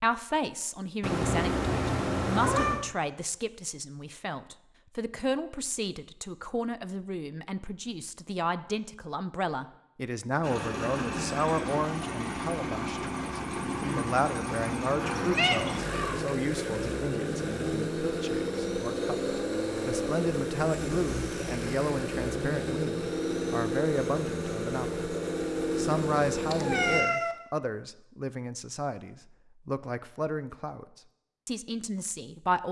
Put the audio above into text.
Our face, on hearing this anecdote, must have betrayed the scepticism we felt, for the Colonel proceeded to a corner of the room and produced the identical umbrella. It is now overgrown with sour orange and calabash trees, the latter bearing large fruit shells, so useful to Indians in making pilchards or cups. The splendid metallic blue and the yellow and transparent green are very abundant on the mountain. Some rise high in the air, others, living in societies, look like fluttering clouds. His intimacy by